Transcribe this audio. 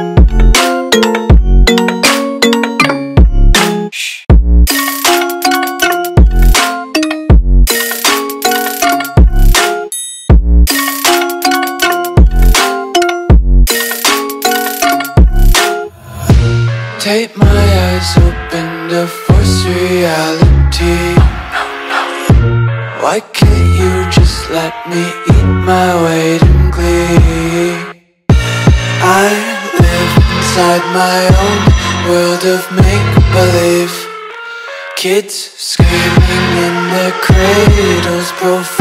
Take my eyes open to force reality. Why can't you just let me eat my weight in glee? I live inside my own world of make-believe. Kids screaming in their cradles,